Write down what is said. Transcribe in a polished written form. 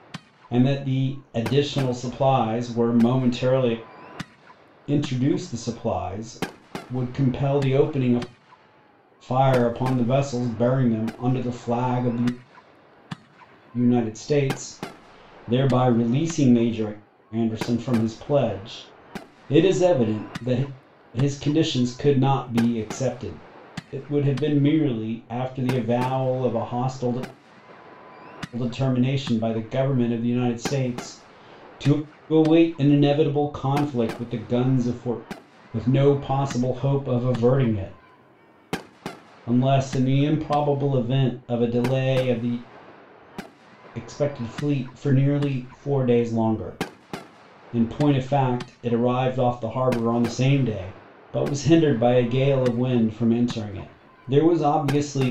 and that the additional supplies were momentarily introduced. The supplies would compel the opening of fire upon the vessels bearing them under the flag of the United States, thereby releasing Major Anderson from his pledge. It is evident that his conditions could not be accepted. It would have been merely after the avowal of a hostile determination by the government of the United States to await an inevitable conflict with the guns of Fort, with no possible hope of averting it, unless in the improbable event of a delay of the expected fleet for nearly 4 days longer. In point of fact, it arrived off the harbor on the same day, but was hindered by a gale of wind from entering it. There was obviously